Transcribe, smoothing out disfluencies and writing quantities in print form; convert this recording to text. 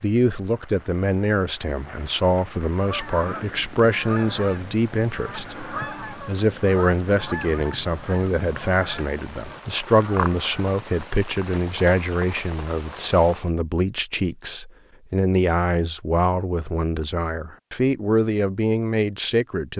The youth looked at the men nearest him and saw, for the most part, expressions of deep interest, as if they were investigating something that had fascinated them. The struggle in the smoke had pictured an exaggeration of itself on the bleached cheeks and in the eyes wild with one desire. Feet worthy of being made sacred to